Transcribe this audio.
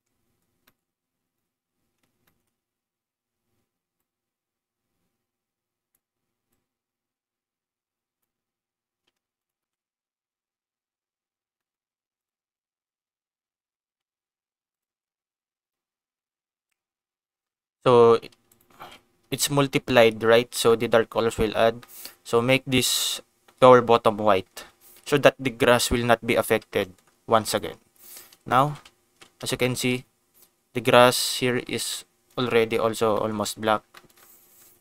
So it's multiplied, right? So the dark colors will add. So make this lower bottom white so that the grass will not be affected once again. Now, as you can see, the grass here is already also almost black.